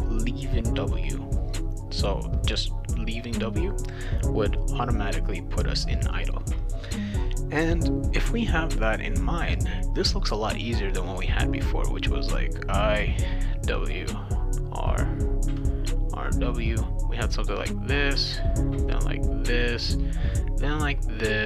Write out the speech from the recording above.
leaving W. So just leaving W would automatically put us in idle. And if we have that in mind, this looks a lot easier than what we had before, which was like I, W, R, R, W. We had something like this, then like this, then like this.